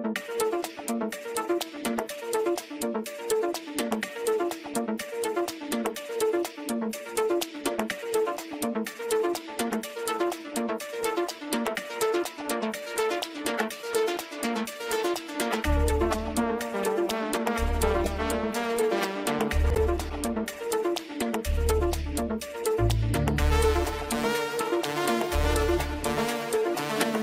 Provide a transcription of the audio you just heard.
(no speech)